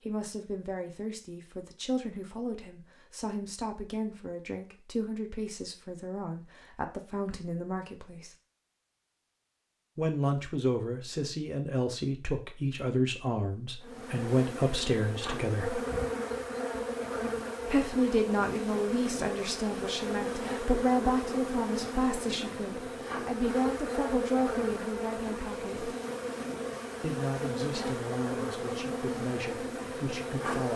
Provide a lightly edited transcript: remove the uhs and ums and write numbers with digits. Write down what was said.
He must have been very thirsty, for the children who followed him saw him stop again for a drink 200 paces further on, at the fountain in the marketplace. When lunch was over, Sissy and Elsie took each other's arms and went upstairs together. Epiphany did not in the least understand what she meant, but ran back to the farm as fast as she could, and began to fumble joyfully in her right-hand pocket. Did not exist in lines which she could measure, which she could follow.